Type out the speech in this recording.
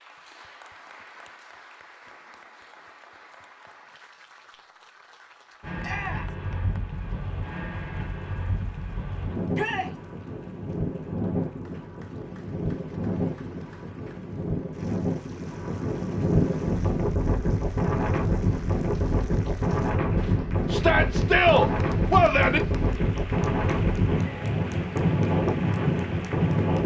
Stand still! Well then...